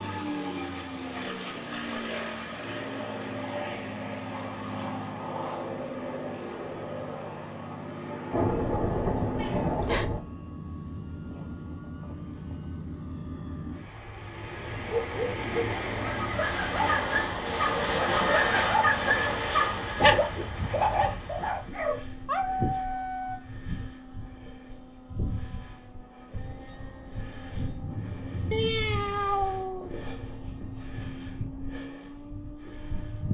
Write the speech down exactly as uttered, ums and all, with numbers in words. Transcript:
Meow.